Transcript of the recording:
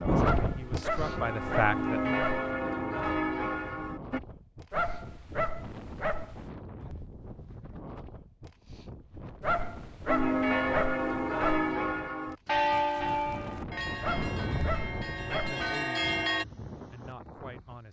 He was struck by the fact that and not quite honest.